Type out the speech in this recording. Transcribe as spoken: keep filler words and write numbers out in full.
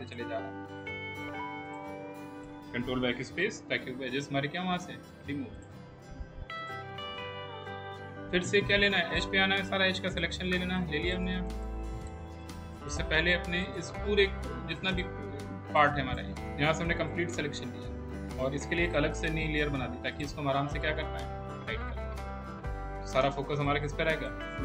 चले जा रहा है। कंट्रोल बैक स्पेस ताकि एजेस मर क्या वहां से रिमूव। फिर से क्या लेना है, एज पे आना है, सारा एज का सिलेक्शन ले लेना है। ले लिया हमने। उससे पहले अपने इस पूरे जितना भी पार्ट है हमारा यहाँ से हमने कंप्लीट सिलेक्शन लिया और इसके लिए एक अलग से नई लेयर बना दी ताकि इसको हम आराम से क्या कर पाए, राइट कर। सारा फोकस हमारा किस पे रहेगा,